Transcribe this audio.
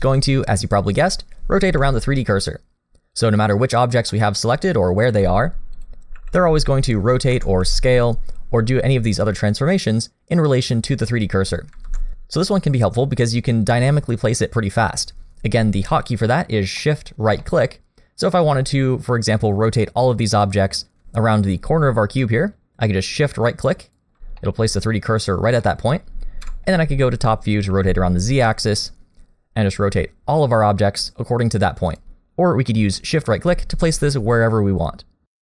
going to, as you probably guessed, rotate around the 3D cursor. So no matter which objects we have selected or where they are, they're always going to rotate or scale or do any of these other transformations in relation to the 3D cursor. So this one can be helpful because you can dynamically place it pretty fast. Again, the hotkey for that is Shift right click. So if I wanted to, for example, rotate all of these objects around the corner of our cube here, I could just Shift right click. It'll place the 3D cursor right at that point. And then I could go to top view to rotate around the Z axis and just rotate all of our objects according to that point. Or we could use Shift right click to place this wherever we want.